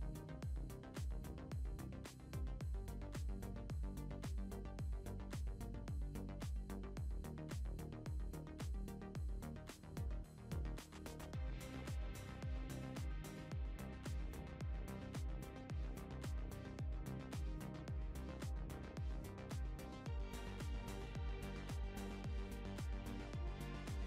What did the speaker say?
(no speech)